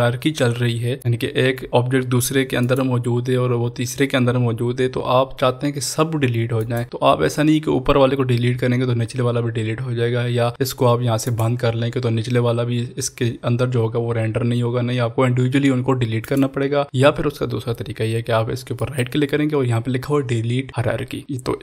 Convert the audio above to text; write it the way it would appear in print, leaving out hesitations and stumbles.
Hierarchy चल रही है, यानी कि एक ऑब्जेक्ट दूसरे के अंदर मौजूद है और वो तीसरे के अंदर मौजूद है, तो आप चाहते हैं कि सब डिलीट हो जाए, तो आप ऐसा नहीं कि ऊपर वाले को डिलीट करेंगे तो निचले वाला भी डिलीट हो जाएगा, या इसको आप यहाँ से बंद कर लेंगे तो निचले वाला भी इसके अंदर जो होगा वो रेंडर नहीं होगा। नहीं, आपको इंडिविजुअली उनको डिलीट करना पड़ेगा, या फिर उसका दूसरा तरीका ये है कि आप इसके ऊपर राइट क्लिक करेंगे और यहाँ पे लिखा हुआ डिलीट हायरार्की, तो